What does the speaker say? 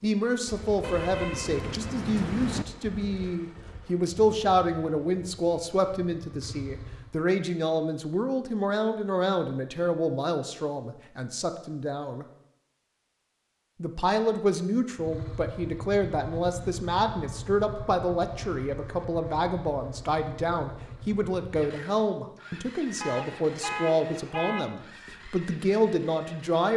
Be merciful, for heaven's sake, just as you used to be. He was still shouting when a wind squall swept him into the sea. The raging elements whirled him around and around in a terrible maelstrom and sucked him down. The pilot was neutral, but he declared that unless this madness, stirred up by the lechery of a couple of vagabonds, died down, he would let go the helm and took in sail before the squall was upon them. But the gale did not dry